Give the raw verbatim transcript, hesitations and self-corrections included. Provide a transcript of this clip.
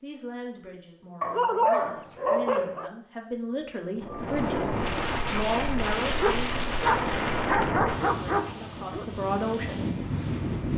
These land bridges, moreover, must, many of them, have been literally bridges, long, narrow planes of wood, connecting across the broad oceans.